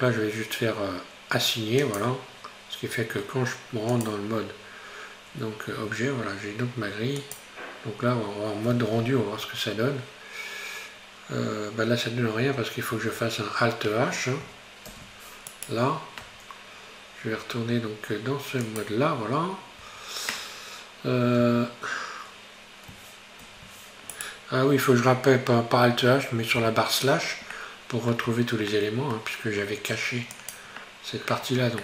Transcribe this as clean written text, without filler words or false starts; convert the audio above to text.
Là, je vais juste faire assigner, voilà. Ce qui fait que quand je rentre dans le mode donc objet, voilà, j'ai donc ma grille. Donc là, on va en mode rendu, on va voir ce que ça donne. Là, ça ne donne rien parce qu'il faut que je fasse un Alt H. Hein. Là, je vais retourner donc dans ce mode-là, voilà. Ah oui, il faut que je rappelle par Alt H, je mets sur la barre slash pour retrouver tous les éléments, hein, puisque j'avais caché cette partie-là. Donc